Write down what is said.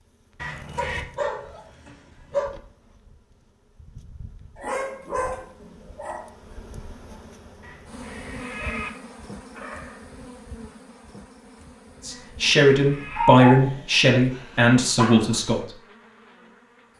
Sheridan, Byron, Shelley and Sir Walter Scott.